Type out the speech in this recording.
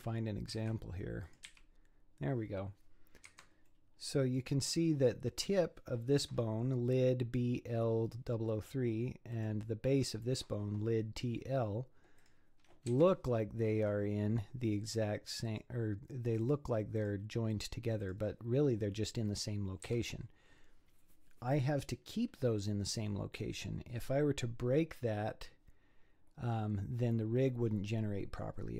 find an example here. There we go. So you can see that the tip of this bone, lid BL003, and the base of this bone, lid TL, look like they are in the exact same, or they look like they're joined together, but really they're just in the same location. I have to keep those in the same location. If I were to break that, then the rig wouldn't generate properly.